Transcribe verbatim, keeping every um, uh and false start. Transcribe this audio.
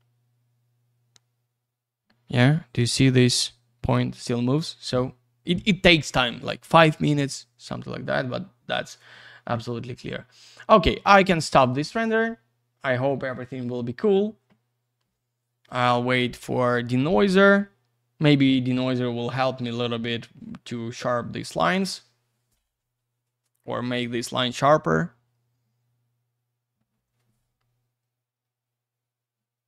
Yeah, do you see this point still moves? So it, it takes time, like five minutes, something like that, but that's absolutely clear. Okay, I can stop this render. I hope everything will be cool. I'll wait for denoiser. Maybe denoiser will help me a little bit to sharpen these lines or make this line sharper.